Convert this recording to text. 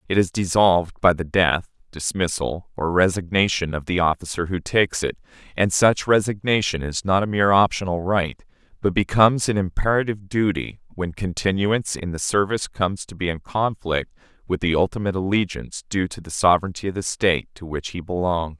It is dissolved by the death, dismissal, or resignation of the officer who takes it, and such resignation is not a mere optional right, but becomes an imperative duty when continuance in the service comes to be in conflict with the ultimate allegiance due to the sovereignty of the state to which he belongs.